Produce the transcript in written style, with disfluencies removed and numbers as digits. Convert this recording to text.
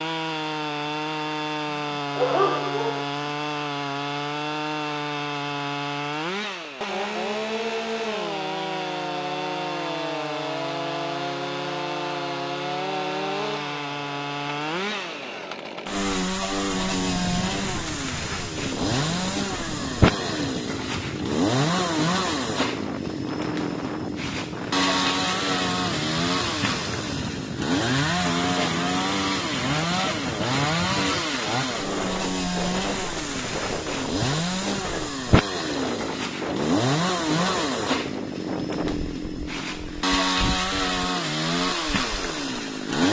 (no speech)